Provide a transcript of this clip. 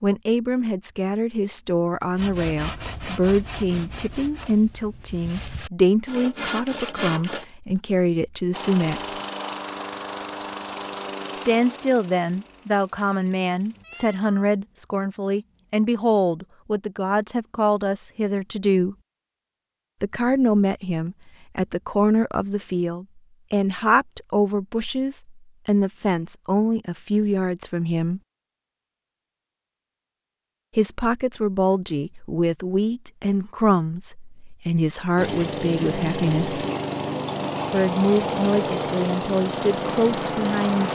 When Abram had scattered his store on the rail, the bird came tipping and tilting, daintily caught up a crumb, and carried it to the sumac. "Stand still, then, thou common man," said Hunrad scornfully, "and behold what the gods have called us hither to do." The Cardinal met him at the corner of the field, and hopped over bushes and the fence only a few yards from him. His pockets were bulgy with wheat and crumbs, and his heart was big with happiness. Berg moved noiselessly until he stood close behind